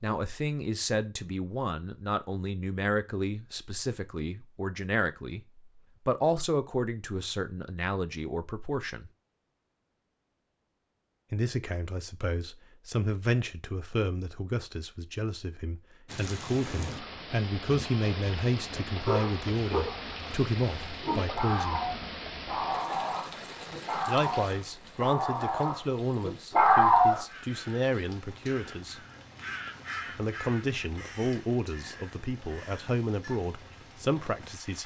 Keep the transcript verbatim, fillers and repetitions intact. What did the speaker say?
Now, a thing is said to be one not only numerically, specifically, or generically, but also according to a certain analogy or proportion. In this account, I suppose, some have ventured to affirm that Augustus was jealous of him and recalled him, and because he made no haste to comply with the order, took him off by poison. He likewise granted the consular ornaments to his Ducenarian procurators, and the condition of all orders of the people at home and abroad. Some practices